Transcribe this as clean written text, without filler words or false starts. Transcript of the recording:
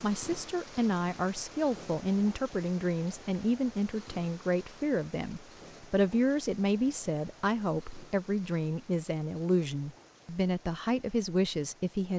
My sister and I are skillful in interpreting dreams, and even entertain great fear of them. But of yours it may be said, I hope, every dream is an illusion." Been at the height of his wishes if he had